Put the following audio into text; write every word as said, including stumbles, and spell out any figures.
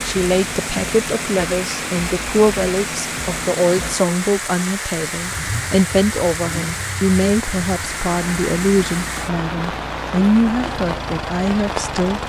She laid the packet of letters and the poor relics of the old songbook on the table, and bent over him. "You may perhaps pardon the allusion, madam, when you have heard that I have still